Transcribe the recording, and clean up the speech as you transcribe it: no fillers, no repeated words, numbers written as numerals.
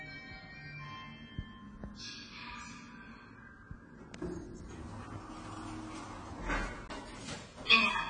(no speech)